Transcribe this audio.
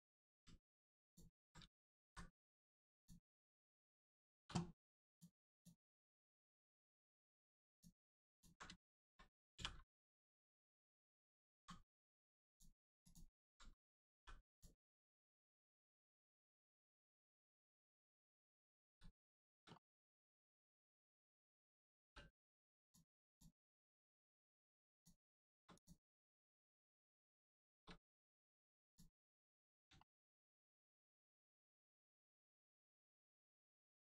(no speech)